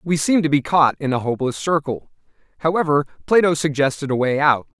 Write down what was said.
We seem to be caught in a hopeless circle. However, Plato suggested a way out.